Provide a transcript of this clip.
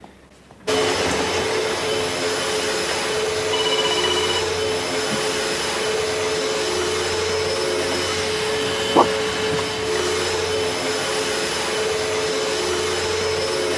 (no speech)